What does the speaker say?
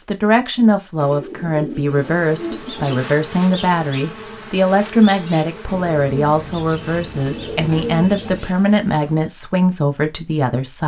the direction of flow of current be reversed by reversing the battery, the electromagnetic polarity also reverses and the end of the permanent magnet swings over to the other side.